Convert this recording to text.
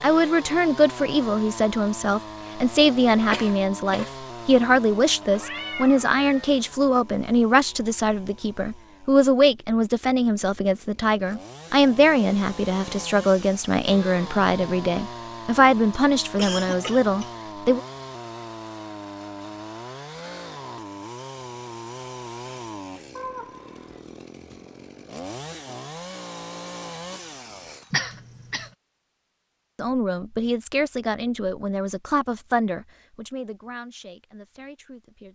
I would return good for evil, he said to himself, and save the unhappy man's life. He had hardly wished this, when his iron cage flew open and he rushed to the side of the keeper, who was awake and was defending himself against the tiger. I am very unhappy to have to struggle against my anger and pride every day. If I had been punished for them when I was little, they would... own room, but he had scarcely got into it when there was a clap of thunder, which made the ground shake, and the fairy Truth appeared.